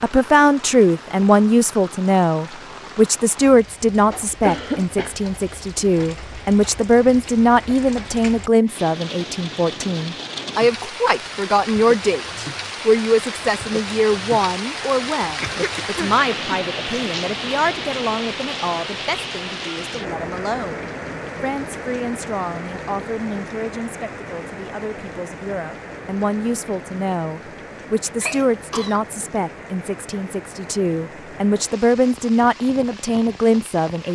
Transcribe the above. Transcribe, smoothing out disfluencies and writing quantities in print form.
A profound truth, and one useful to know, which the Stuarts did not suspect in 1662, and which the Bourbons did not even obtain a glimpse of in 1814. I have quite forgotten your date. Were you a success in the year 1, or when? It's my private opinion that if we are to get along with them at all, the best thing to do is to let them alone. France, free and strong, had offered an encouraging spectacle to the other peoples of Europe, and one useful to know, which the Stuarts did not suspect in 1662, and which the Bourbons did not even obtain a glimpse of in